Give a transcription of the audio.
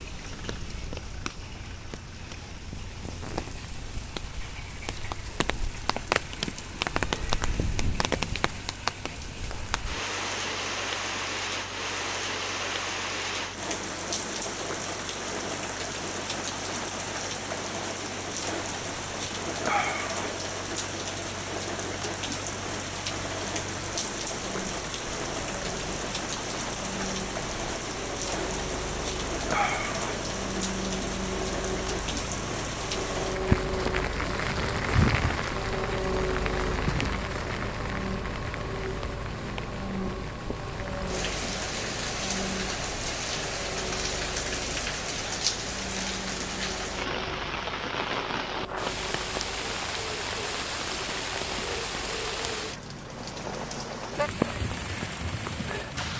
(no speech)